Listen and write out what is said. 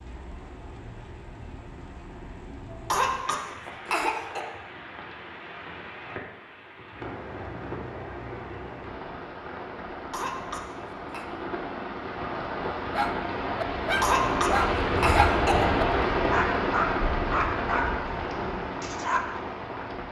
(no speech)